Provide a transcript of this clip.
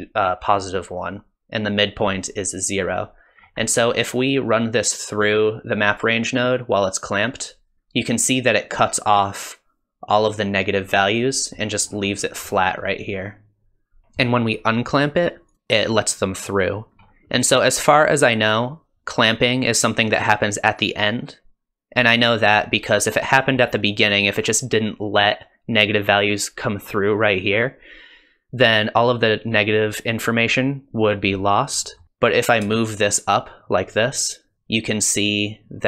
+1, and the midpoint is 0. And so if we run this through the map range node while it's clamped, you can see that it cuts off all of the negative values and just leaves it flat right here. And when we unclamp it, it lets them through. And so as far as I know, clamping is something that happens at the end. And I know that because if it happened at the beginning, if it just didn't let negative values come through right here, then all of the negative information would be lost. But if I move this up like this, you can see